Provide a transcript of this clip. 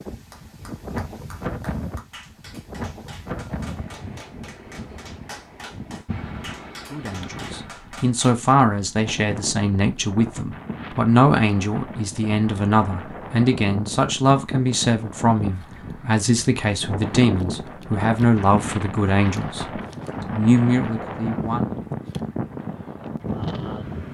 Good angels, insofar as they share the same nature with them, but no angel is the end of another, and again such love can be severed from him, as is the case with the demons, who have no love for the good angels. Numerically 1.